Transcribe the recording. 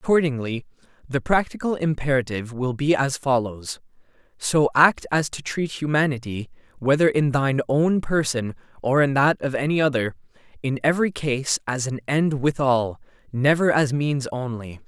Accordingly, the practical imperative will be as follows. So act as to treat humanity, whether in thine own person or in that of any other, in every case as an end withal, never as means only.